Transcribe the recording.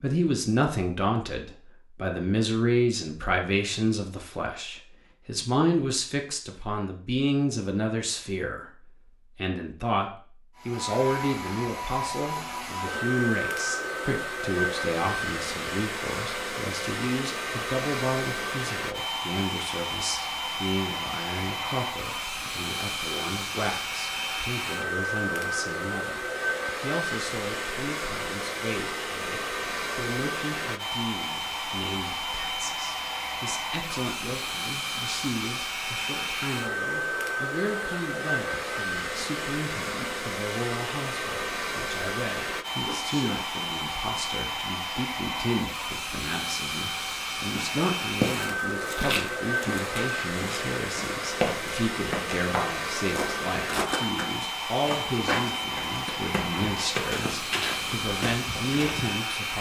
But he was nothing daunted by the miseries and privations of the flesh. His mind was fixed upon the beings of another sphere, and in thought he was already the new apostle of the human race. The trick to which they often had recourse was to use a double-bodied crucible, the under surface being of iron and copper, and the upper one of wax, painted to resemble the same metal. He also sold 20 pounds weight to a merchant of Dean named Taxis. This excellent workman received, a short time ago, a very kind letter from the superintendent of the royal household, which I read. He was too much of an impostor to be deeply tinged with fanaticism, and was not unwilling to make public refutation of his heresies. If he could thereby save his life, he used all his influence with the ministers to prevent any attempts upon